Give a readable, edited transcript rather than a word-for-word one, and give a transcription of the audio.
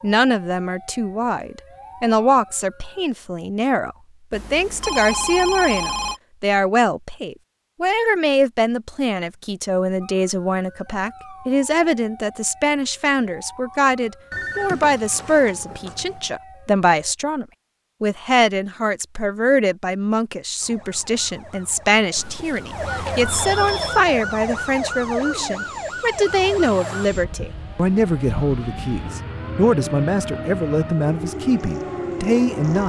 None of them are too wide, and the walks are painfully narrow. But thanks to Garcia Moreno, they are well paved. Whatever may have been the plan of Quito in the days of Huayna Capac, it is evident that the Spanish founders were guided more by the spurs of Pichincha than by astronomy. With head and hearts perverted by monkish superstition and Spanish tyranny, yet set on fire by the French Revolution, what do they know of liberty? I never get hold of the keys, nor does my master ever let them out of his keeping, day and night.